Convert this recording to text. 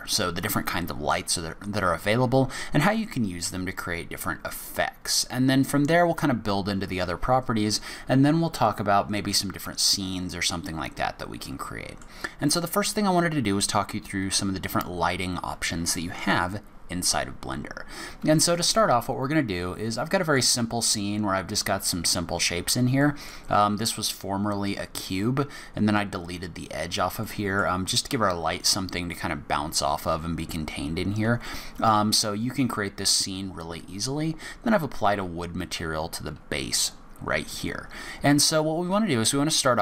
So the different kinds of lights that are available and how you can use them to create different effects. And then from there we'll kind of build into the other properties, and then we'll talk about maybe some different scenes or something like that we can create. And so the first thing I wanted to do is talk you through some of the different lighting options that you have inside of Blender. And so to start off, what we're going to do is I've got a very simple scene where I've just got some simple shapes in here. This was formerly a cube, and then I deleted the edge off of here just to give our light something to kind of bounce off of and be contained in here. So you can create this scene really easily. Then I've applied a wood material to the base right here. And so what we want to do is we want to start